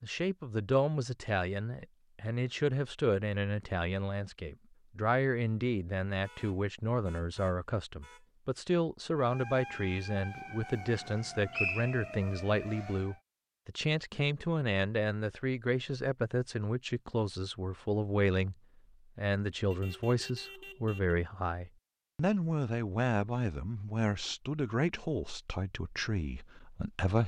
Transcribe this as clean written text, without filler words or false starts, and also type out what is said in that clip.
The shape of the dome was Italian, and it should have stood in an Italian landscape, drier indeed than that to which northerners are accustomed, but still surrounded by trees and with a distance that could render things lightly blue. The chant came to an end, and the 3 gracious epithets in which it closes were full of wailing, and the children's voices were very high. Then were they ware by them, where stood a great horse tied to a tree, and ever